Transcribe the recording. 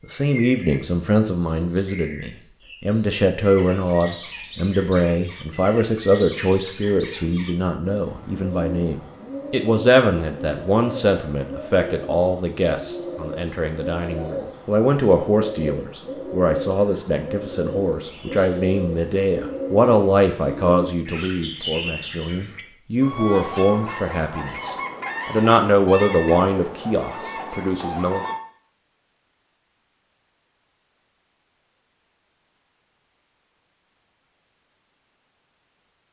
The same evening some friends of mine visited me. M. de Chateau Renaud, M. de Bray, and 5 or 6 other choice spirits whom you did not know, even by name. It was evident that one sentiment affected all the guests on entering the dining room. Well, I went to a horse dealer's, where I saw this magnificent horse, which I have named Medea. What a life I caused you to lead, poor Maximilian, you who are formed for happiness. I do not know whether the wine of Chios produces melancholy.